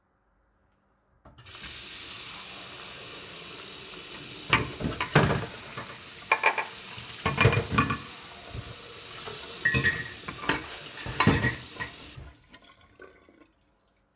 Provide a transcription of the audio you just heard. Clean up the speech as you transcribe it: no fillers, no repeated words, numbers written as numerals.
(no speech)